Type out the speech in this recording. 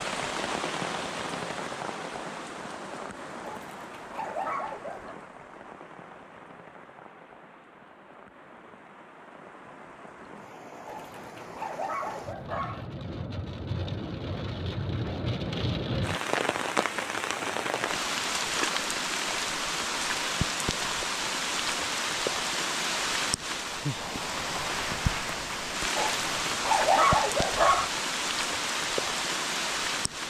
(no speech)